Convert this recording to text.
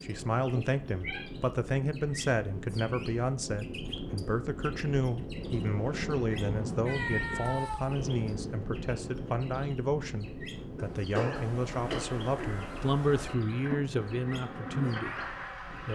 She smiled and thanked him, but the thing had been said and could never be unsaid, and Bertha Kircher knew, even more surely than as though he had fallen upon his knees and protested undying devotion, that the young English officer loved her. Lumber through years of inopportunity.